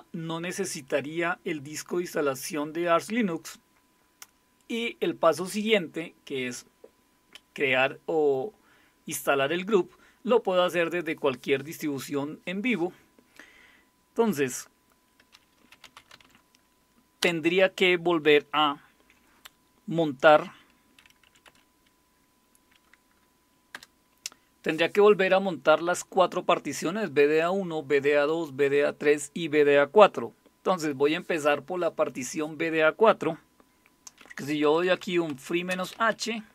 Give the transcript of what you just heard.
no necesitaría el disco de instalación de Arch Linux. Y el paso siguiente, que es crear o instalar el group, lo puedo hacer desde cualquier distribución en vivo. Entonces, tendría que volver a montar. Las 4 particiones, BDA1, BDA2, BDA3 y BDA4. Entonces voy a empezar por la partición BDA4. Que si yo doy aquí un free -h,